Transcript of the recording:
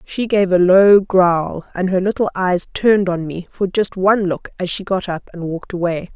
She gave a low growl, and her little eyes turned on me for just one look as she got up and walked away.